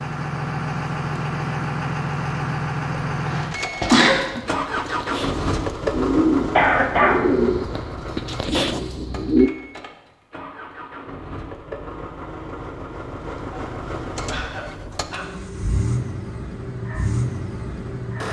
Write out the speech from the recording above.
(no speech)